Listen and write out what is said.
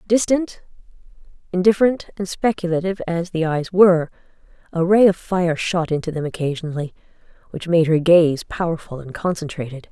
Distant, indifferent, and speculative as the eyes were, a ray of fire shot into them occasionally, which made her gaze powerful and concentrated.